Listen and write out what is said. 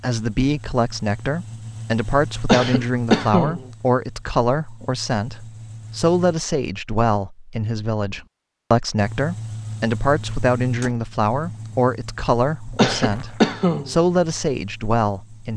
As the bee collects nectar and departs without injuring the flower, or its color or scent, so let a sage dwell in his village. Collects nectar and departs without injuring the flower, or its color or scent, so let a sage dwell